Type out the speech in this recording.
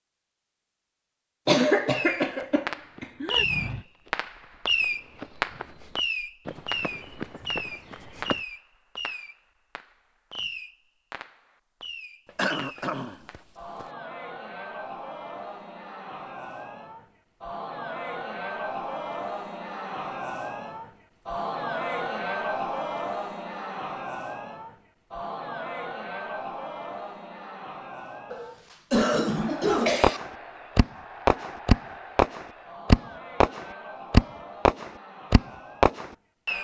(no speech)